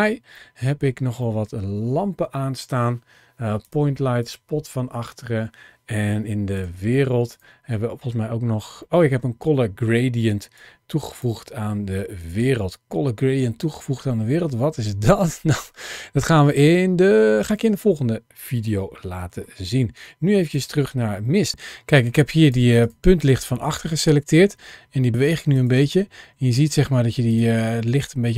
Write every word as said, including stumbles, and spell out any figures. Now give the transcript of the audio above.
Heb ik nogal wat lampen aanstaan, uh, point light, spot van achteren en in de wereld hebben we volgens mij ook nog, oh ik heb een color gradient toegevoegd aan de wereld. Color gradient toegevoegd aan de wereld, wat is dat? Nou, dat gaan we in de, ga ik in de volgende video laten zien. Nu eventjes terug naar mist. Kijk, ik heb hier die uh, puntlicht van achter geselecteerd en die beweeg ik nu een beetje. En je ziet zeg maar dat je die uh, licht een beetje